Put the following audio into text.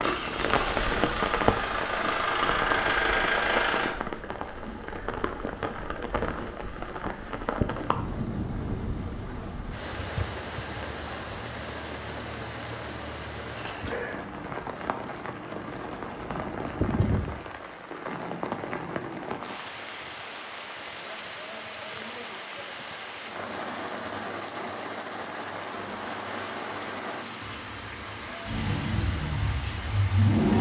(no speech)